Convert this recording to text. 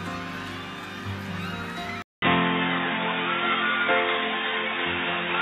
(no speech)